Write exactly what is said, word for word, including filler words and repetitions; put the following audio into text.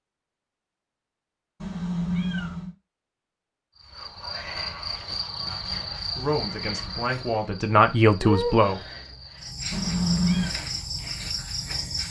Roamed against the blank wall that did not yield to his blow.